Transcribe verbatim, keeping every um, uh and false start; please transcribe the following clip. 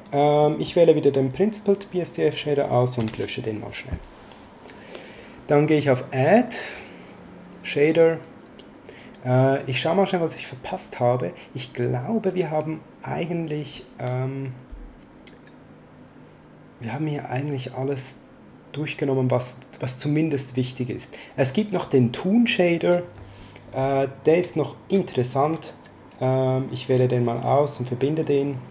Ähm, ich wähle wieder den Principled B S D F Shader aus und lösche den mal schnell. Dann gehe ich auf Add, Shader. Äh, ich schaue mal schnell, was ich verpasst habe. Ich glaube, wir haben eigentlich, ähm, wir haben hier eigentlich alles durchgenommen, was, was zumindest wichtig ist. Es gibt noch den Toon Shader, äh, der ist noch interessant. Ähm, ich wähle den mal aus und verbinde den.